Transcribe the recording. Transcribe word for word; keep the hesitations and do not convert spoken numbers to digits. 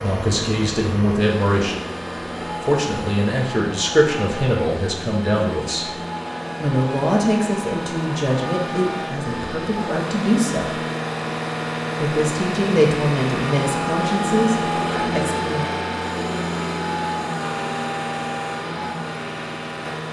Marcus gazed at him with admiration. Fortunately, an accurate description of Hannibal has come down to us. When the law takes us into judgment, it has a perfect right to do so. With this teaching, they tormented men's consciences, executed